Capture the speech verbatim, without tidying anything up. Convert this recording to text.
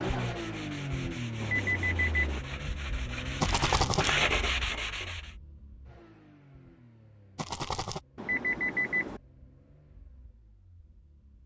(no speech)